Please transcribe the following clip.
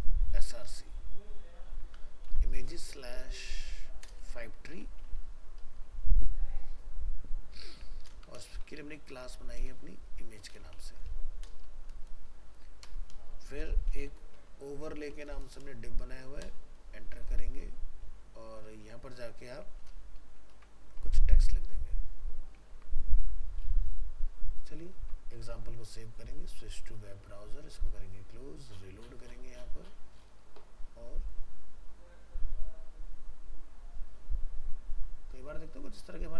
src images/5tree और उसके लिए हमने क्लास बनाई है अपनी इमेज के नाम से। फिर एक ओवरले के नाम से हमने डिव बनाया हुआ है, एंटर करेंगे और यहाँ पर जाके आप कुछ टेक्स्ट लिख देंगे। चलिए एग्जाम्पल को सेव करेंगे, स्विच टू वेब ब्राउज़र, इसको करेंगे क्लोज, रिलोड करेंगे यहाँ पर और कई बार देखते हो कुछ इस तरह के हमारे